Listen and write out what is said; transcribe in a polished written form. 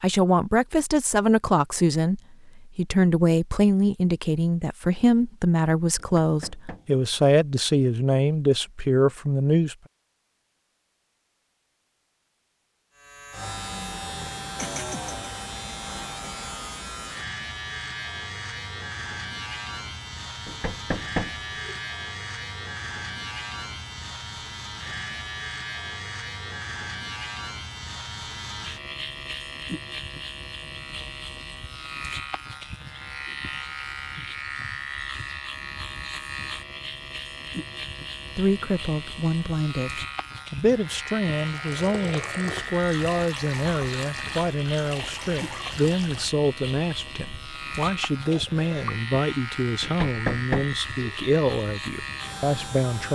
I shall want breakfast at 7 o'clock, Susan." He turned away, plainly indicating that for him the matter was closed. It was sad to see his name disappear from the newspaper. Three crippled, one blinded. A bit of strand was only a few square yards in area, quite a narrow strip. Then the Sultan asked him, "Why should this man invite you to his home and then speak ill of you?" Icebound